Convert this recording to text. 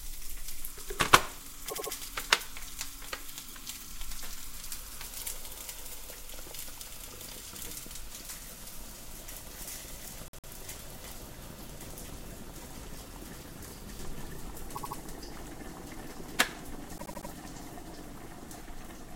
(no speech)